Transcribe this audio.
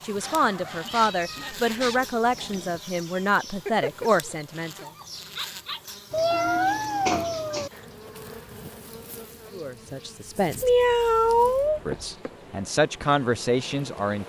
She was fond of her father, but her recollections of him were not pathetic or sentimental. Such suspense. Meow. And such conversations are encouraged.